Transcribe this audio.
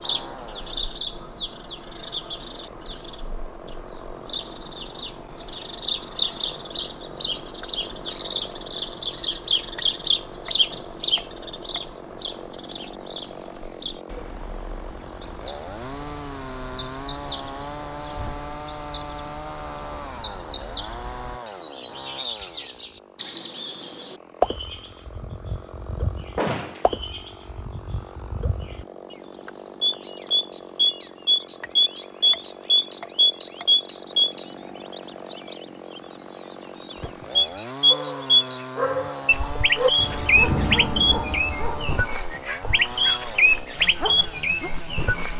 (no speech)